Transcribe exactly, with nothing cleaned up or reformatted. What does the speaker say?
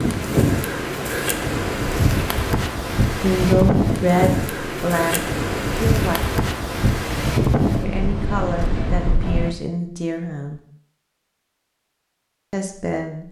Window, red, lamp, white. Any color that appears in the diagram. Has been